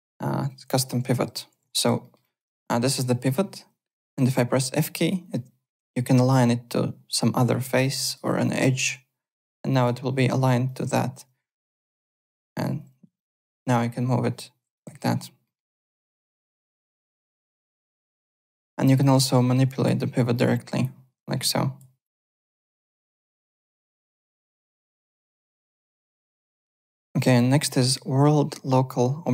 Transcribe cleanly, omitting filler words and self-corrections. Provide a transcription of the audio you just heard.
custom pivot. So this is the pivot, and if I press F key, you can align it to some other face or an edge, and now it will be aligned to that. And now I can move it like that. And you can also manipulate the pivot directly, like so. Okay, and next is world local